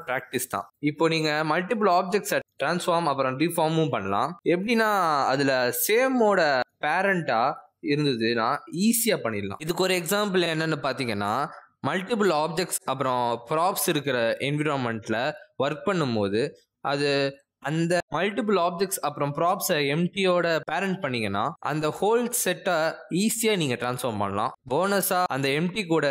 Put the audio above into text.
Practice தான். இப்போ நீங்கள் மல்டிபிள் ஆப்ஜெக்ட்ஸை ட்ரான்ஸ்ஃபார்ம் அப்புறம் ரீஃபார்மும் பண்ணலாம். எப்படின்னா அதில் சேமோட பேரண்டாக இருந்ததுன்னா ஈஸியாக பண்ணிடலாம். இதுக்கு ஒரு எக்ஸாம்பிள் என்னென்னு பார்த்தீங்கன்னா, மல்டிபிள் ஆப்ஜெக்ட்ஸ் அப்புறம் ப்ராப்ஸ் இருக்கிற என்விரான்மெண்ட்டில் ஒர்க் பண்ணும்போது அது அந்த மல்டிபிள் ஆப்ஜெக்ட்ஸ் அப்புறம் ப்ராப்ஸை எம்டியோட பேரண்ட் பண்ணிங்கன்னா அந்த ஹோல் செட்டை ஈஸியாக நீங்கள் ட்ரான்ஸ்ஃபார்ம் பண்ணலாம். போனஸாக அந்த எம்டி கூட